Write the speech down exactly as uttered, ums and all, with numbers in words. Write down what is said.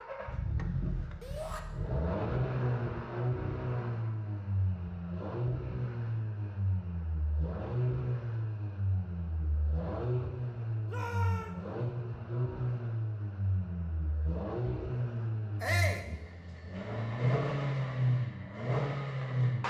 Hey!